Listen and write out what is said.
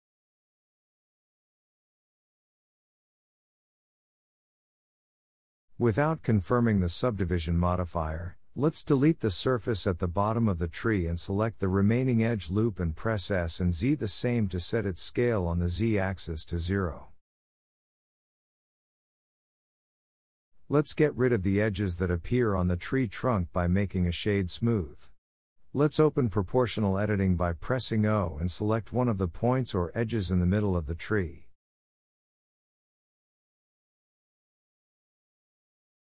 Without confirming the subdivision modifier, let's delete the surface at the bottom of the tree and select the remaining edge loop and press S and Z the same to set its scale on the Z-axis to 0. Let's get rid of the edges that appear on the tree trunk by making a shade smooth. Let's open proportional editing by pressing O and select one of the points or edges in the middle of the tree.